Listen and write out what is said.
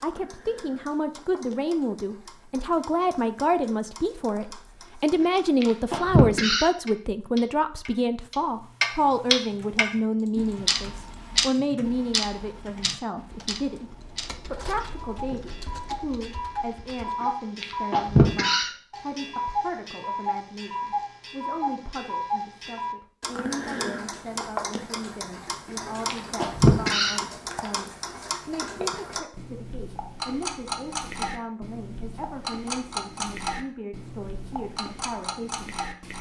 I kept thinking how much good the rain will do, and how glad my garden must be for it, and imagining what the flowers and buds would think when the drops began to fall. Paul Irving would have known the meaning of this, or made a meaning out of it for himself if he didn't. But Practical Davy, who, as Anne often despairingly remarked, hadn't a particle of imagination, was only puzzled and disgusted. Anne and Irving set about making the dinner, with all details gone out of made frequent trips to the gate, and Mrs. Ace down the lane as ever her namesake in the Bluebeard story feared from the tower facing her.